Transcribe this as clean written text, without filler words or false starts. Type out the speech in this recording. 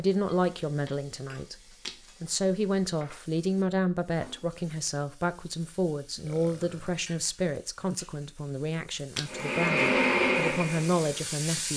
did not like your meddling tonight. And so he went off, leading Madame Babette rocking herself backwards and forwards in all the depression of spirits consequent upon the reaction after the brandy and upon her knowledge of her nephew